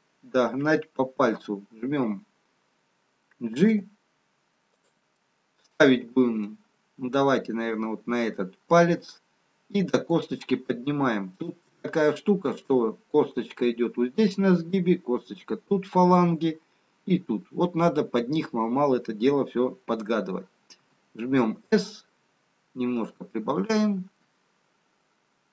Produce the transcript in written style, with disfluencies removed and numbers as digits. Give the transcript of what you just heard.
догнать по пальцу. Жмем G. Ставить будем, ну давайте, наверное, вот на этот палец. И до косточки поднимаем. Тут такая штука, что косточка идет вот здесь на сгибе, косточка тут фаланги и тут. Вот надо под них мал это дело все подгадывать. Жмем S, немножко прибавляем.